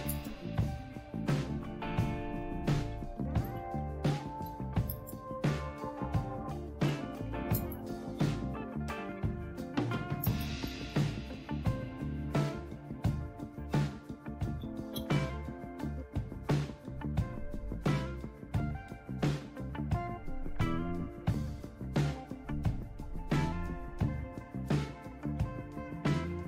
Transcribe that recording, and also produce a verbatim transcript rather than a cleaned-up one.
(no speech)